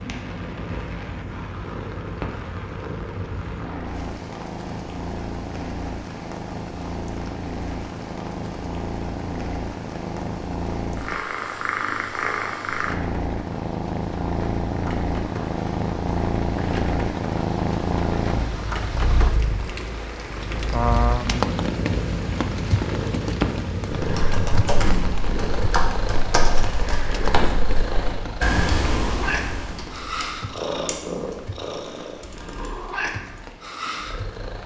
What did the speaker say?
(no speech)